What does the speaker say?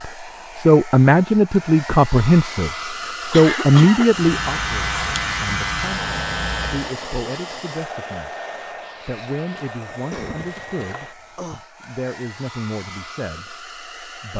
so imaginatively comprehensive, so immediately operating on the content through its poetic suggestiveness, that when it is once understood, there is nothing more to be said, but